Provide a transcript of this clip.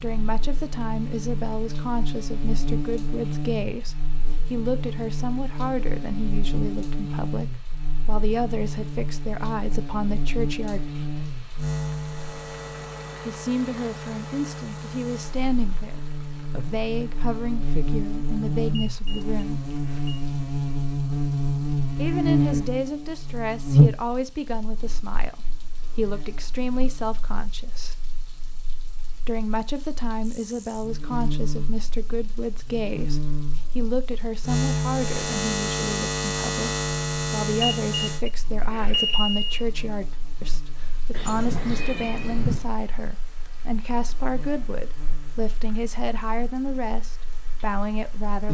During much of the time Isabelle was conscious of Mr. Goodwood's gaze. He looked at her somewhat harder than he usually looked in public, while the others had fixed their eyes upon the churchyard. It seemed to her for an instant that he was standing there, a vague, hovering figure in the vagueness of the room. Even in his days of distress he had always begun with a smile. He looked extremely self-conscious. During much of the time Isabelle was conscious of Mr. Goodwood's gaze. He looked at her somewhat harder than he usually looked in public, while the others had fixed their eyes upon the churchyard first, with honest Mr. Bantling beside her, and Caspar Goodwood, lifting his head higher than the rest, bowing it rather